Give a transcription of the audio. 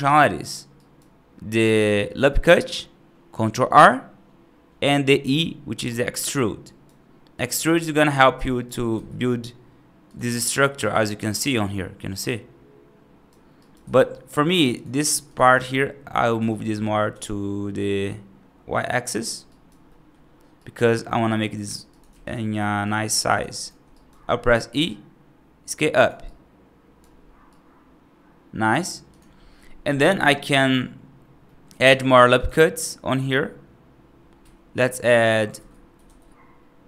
Ares, the loop cut, Ctrl R, and the E, which is the extrude. Extrude is gonna help you to build this structure, as you can see on here. Can you see? But for me, this part here, I'll move this more to the y-axis because I want to make this in a nice size. I'll press E, scale up. Nice. And then I can add more loop cuts on here. Let's add